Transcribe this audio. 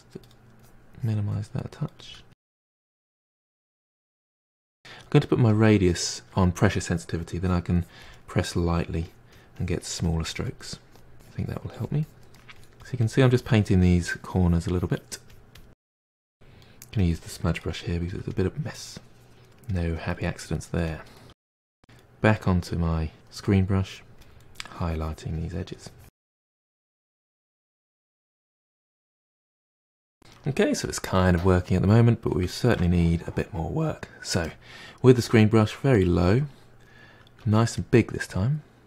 Minimise that a touch. I'm going to put my radius on pressure sensitivity, then I can press lightly and get smaller strokes. I think that will help me. So you can see I'm just painting these corners a little bit. I'm going to use the smudge brush here because it's a bit of a mess. No happy accidents there. Back onto my screen brush, highlighting these edges. Okay, so it's kind of working at the moment, but we certainly need a bit more work. So, with the screen brush very low, nice and big this time,